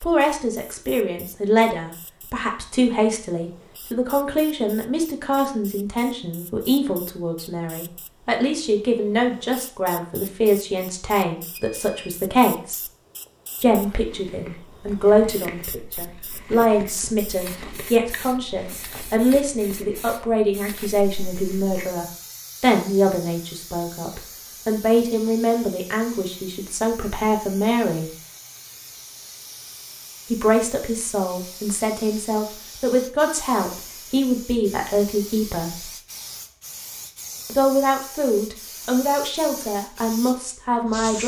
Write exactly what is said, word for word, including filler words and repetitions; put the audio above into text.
For Esther's experience had led her, perhaps too hastily, to the conclusion that Mister Carson's intentions were evil towards Mary. At least she had given no just ground for the fears she entertained that such was the case. Jem pictured him, and gloated on the picture, lying smitten, yet conscious, and listening to the upbraiding accusation of his murderer. Then the other nature spoke up, and bade him remember the anguish he should so prepare for Mary. He braced up his soul, and said to himself that with God's help he would be that earthly keeper. Though without food and without shelter, I must have my